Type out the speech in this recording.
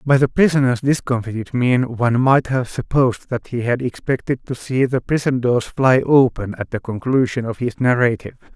By the prisoner's discomfited mien, one might have supposed that he had expected to see the prison doors fly open at the conclusion of his narrative.